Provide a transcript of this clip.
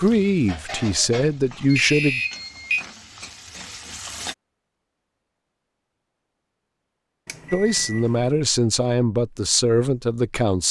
grieved, he said, that you should... choice in the matter, since I am but the servant of the council.